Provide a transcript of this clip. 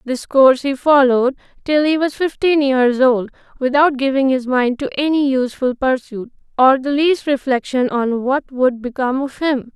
This course he followed till he was 15 years old, without giving his mind to any useful pursuit, or the least reflection on what would become of him.